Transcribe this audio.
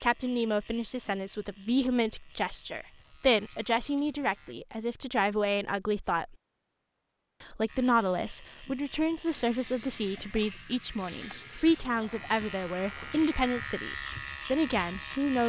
Captain Nemo finished his sentence with a vehement gesture. Then, addressing me directly, as if to drive away an ugly thought, like the Nautilus, would return to the surface of the sea to breathe each morning. 3 towns, if ever there were, independent cities. Then again, who knows